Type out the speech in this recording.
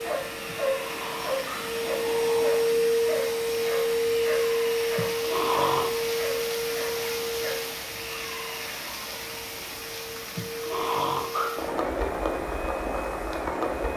(no speech)